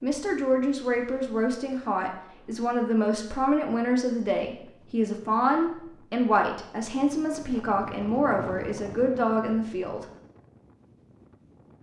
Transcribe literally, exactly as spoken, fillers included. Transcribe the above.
Mister George's Raper's Roasting Hot is one of the most prominent winners of the day. He is a fawn and white, as handsome as a peacock, and moreover is a good dog in the field.